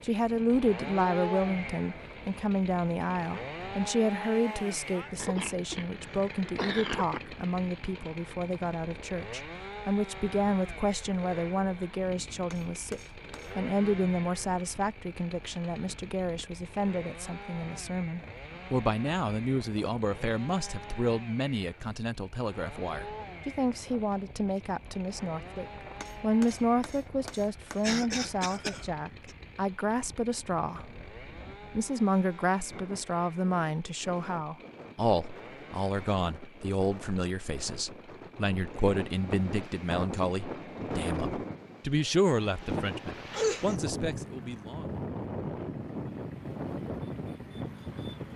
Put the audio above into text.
She had eluded Lyra Wilmington in coming down the aisle, and she had hurried to escape the sensation which broke into eager talk among the people before they got out of church, and which began with question whether one of the Garish children was sick, and ended in the more satisfactory conviction that Mr. Garish was offended at something in the sermon. For by now the news of the Auber affair must have thrilled many a continental telegraph wire. She thinks he wanted to make up to Miss Northwick, when Miss Northwick was just flinging herself with Jack. I grasp at a straw. Mrs. Munger grasped at the straw of the mind to show how. All are gone, the old familiar faces. Lanyard quoted in vindictive melancholy. Damn them. To be sure, laughed the Frenchman. One suspects it will be long.